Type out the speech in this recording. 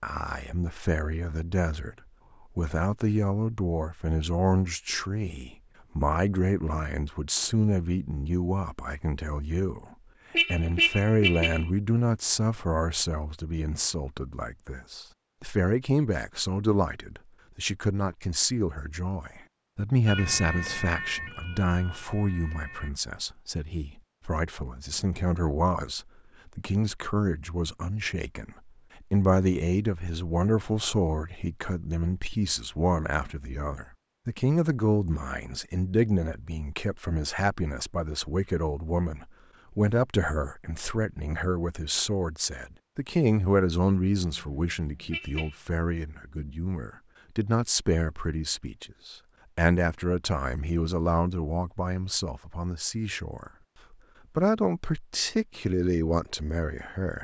I am the Fairy of the Desert. Without the Yellow Dwarf and his orange tree, my great lions would soon have eaten you up, I can tell you. And in Fairyland we do not suffer ourselves to be insulted like this." The Fairy came back so delighted that she could not conceal her joy. "Let me have the satisfaction of dying for you, my Princess," said he. Frightful as this encounter was, the King's courage was unshaken, and by the aid of his wonderful sword he cut them in pieces one after the other. The King of the Gold Mines, indignant at being kept from his happiness by this wicked old woman, went up to her and, threatening her with his sword, said. The King, who had his own reasons for wishing to keep the old fairy in a good humor, did not spare pretty speeches, and after a time he was allowed to walk by himself upon the seashore. "But I don't particularly want to marry her,"